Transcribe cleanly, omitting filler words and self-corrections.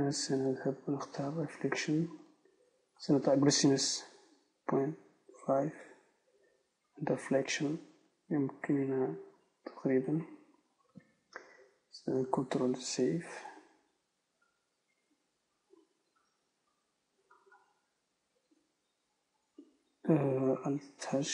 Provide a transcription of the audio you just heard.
سنذهب ونختار reflection. سنضع aggressiveness 0.5. deflection يمكننا تقريبا control save. alt